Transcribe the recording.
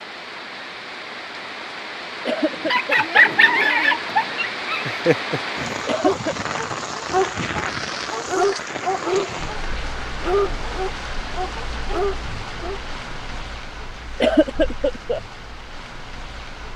(no speech)